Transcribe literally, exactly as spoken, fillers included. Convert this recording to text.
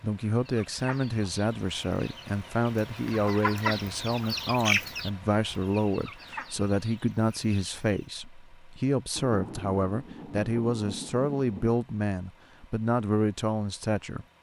Don Quixote examined his adversary and found that he already had his helmet on and visor lowered, so that he could not see his face. He observed, however, that he was a sturdily built man, but not very tall in stature.